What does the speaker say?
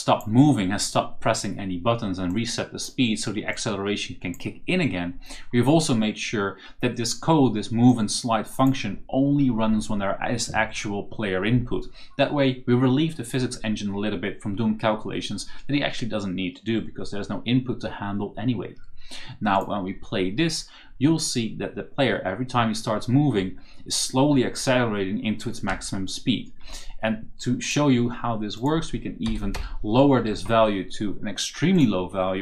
stopped moving, has stopped pressing any buttons and reset the speed so the acceleration can kick in again, we've also made sure that this code, this move and slide function, only runs when there is actual player input. That way we relieve the physics engine a little bit from doing calculations that he actually doesn't need to do because there's no input to handle anyway. Now when we play this, you'll see that the player, every time he starts moving, is slowly accelerating into its maximum speed. And to show you how this works, we can even lower this value to an extremely low value